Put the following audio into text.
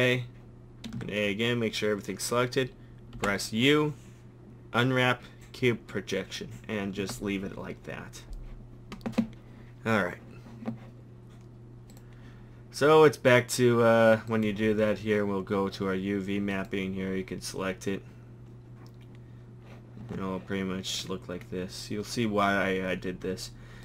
A and A again, make sure everything's selected, press U, unwrap cube projection, and just leave it like that. Alright. So it's back to when you do that here, we'll go to our UV mapping here. You can select it. It'll pretty much look like this. You'll see why I did this.